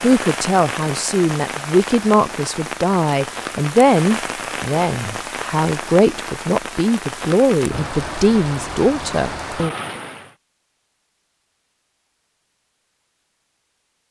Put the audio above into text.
Who could tell how soon that wicked Marquis would die, and then, how great would not be the glory of the Dean's daughter?